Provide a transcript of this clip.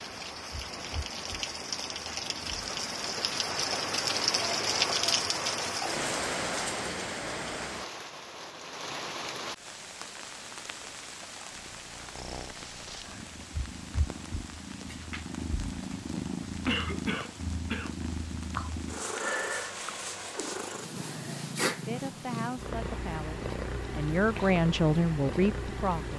Fit up the house like a palace, and your grandchildren will reap the profit.